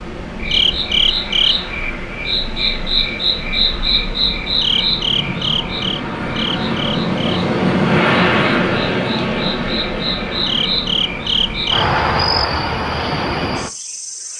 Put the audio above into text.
(no speech)